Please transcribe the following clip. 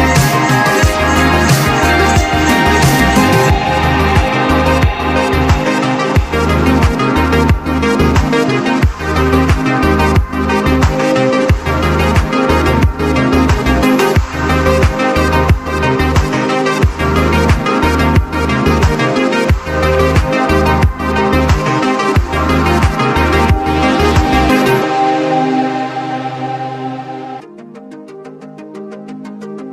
(no speech)